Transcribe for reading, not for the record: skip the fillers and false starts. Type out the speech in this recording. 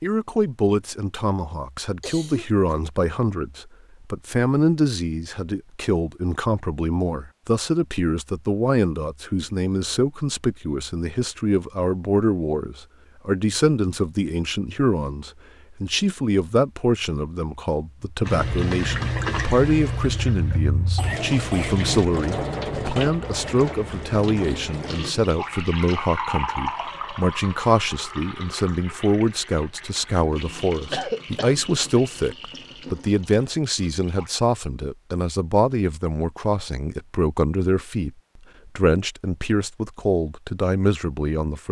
Iroquois bullets and tomahawks had killed the Hurons by hundreds, but famine and disease had killed incomparably more. Thus it appears that the Wyandots, whose name is so conspicuous in the history of our border wars, are descendants of the ancient Hurons, and chiefly of that portion of them called the Tobacco Nation. A party of Christian Indians, chiefly from Sillery, planned a stroke of retaliation and set out for the Mohawk country, marching cautiously and sending forward scouts to scour the forest. The ice was still thick, but the advancing season had softened it, and as a body of them were crossing, it broke under their feet, drenched and pierced with cold, to die miserably on the